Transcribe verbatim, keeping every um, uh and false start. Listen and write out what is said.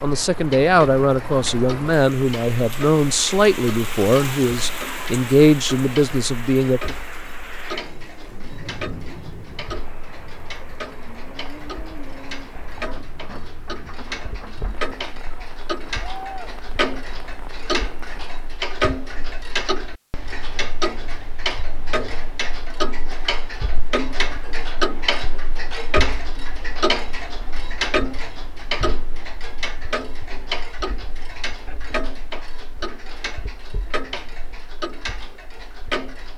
On the second day out, I ran across a young man whom I had known slightly before, and who is engaged in the business of being a...